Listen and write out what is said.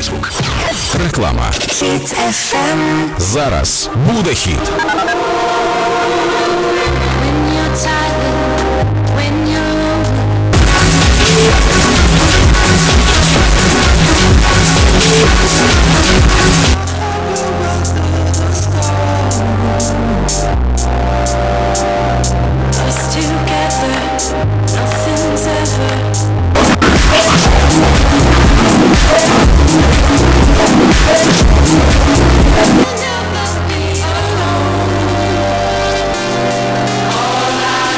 Реклама. Хіт FM. Зараз буде хіт.